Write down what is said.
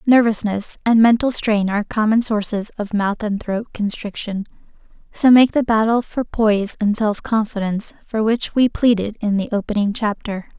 Nervousness and mental strain are common sources of mouth and throat constriction. So make the battle for poise and self-confidence, for which we pleaded in the opening chapter.